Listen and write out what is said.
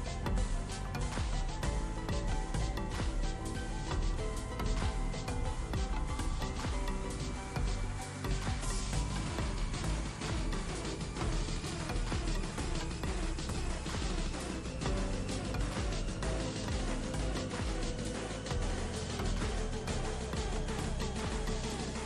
(no speech)